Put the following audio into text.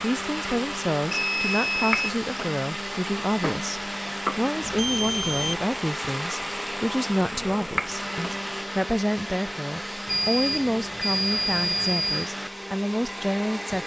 These things by themselves do not constitute a girl with the obvious, nor is any one girl without these things which is not too obvious, and represent therefore only the most commonly found examples and the most generally accepted